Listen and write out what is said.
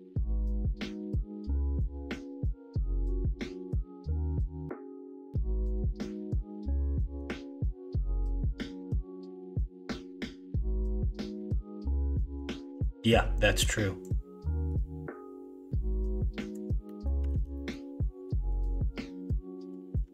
Yeah, that's true.